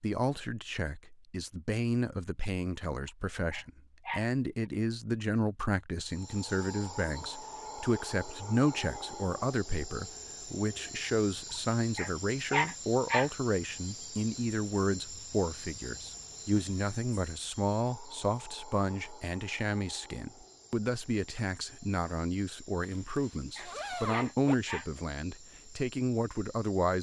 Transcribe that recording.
The altered check is the bane of the paying teller's profession, and it is the general practice in conservative banks to accept no checks or other paper which shows signs of erasure or alteration in either words or figures. Use nothing but a small, soft sponge and a chamois skin. It would thus be a tax not on use or improvements, but on ownership of land, taking what would otherwise